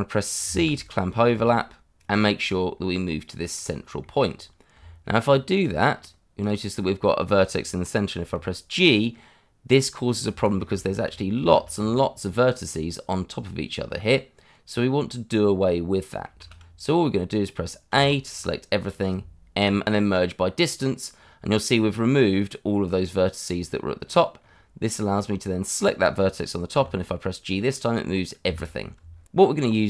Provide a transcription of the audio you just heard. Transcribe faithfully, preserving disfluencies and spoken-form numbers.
Press C to clamp overlap and make sure that we move to this central point. Now if I do that, you'll notice that we've got a vertex in the center, and if I press G, this causes a problem because there's actually lots and lots of vertices on top of each other here, so we want to do away with that. So all we're going to do is press A to select everything, M, and then merge by distance, and you'll see we've removed all of those vertices that were at the top. This allows me to then select that vertex on the top, and if I press G this time, it moves everything. What we're going to use